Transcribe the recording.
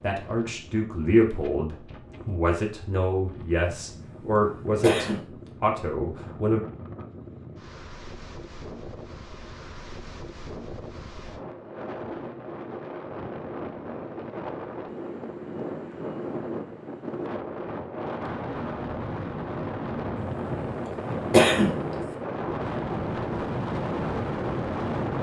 That Archduke Leopold, was it no, yes, or was it Otto, one of...